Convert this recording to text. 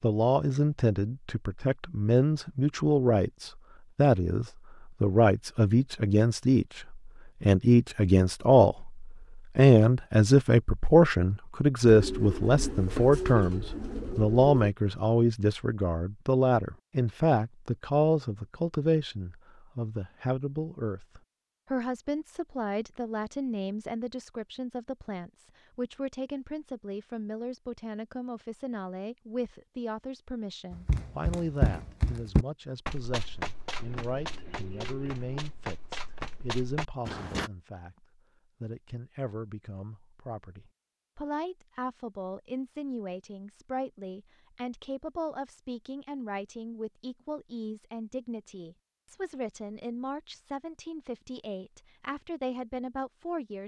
The law is intended to protect men's mutual rights, that is, the rights of each against each, and each against all, and, as if a proportion could exist with less than 4 terms, the lawmakers always disregard the latter. In fact, the cause of the cultivation of the habitable earth. Her husband supplied the Latin names and the descriptions of the plants, which were taken principally from Miller's Botanicum Officinale with the author's permission. Finally that, inasmuch as possession in right can never remain fixed, it is impossible, in fact, that it can ever become property. Polite, affable, insinuating, sprightly, and capable of speaking and writing with equal ease and dignity. This was written in March 1758, after they had been about 4 years